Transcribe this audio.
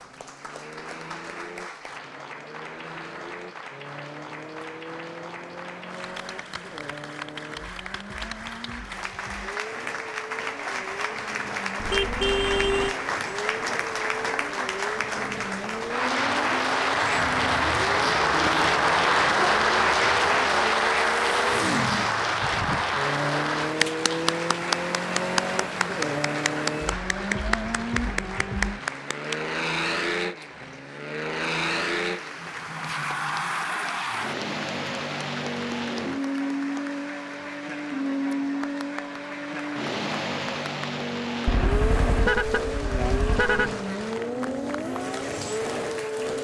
(no speech)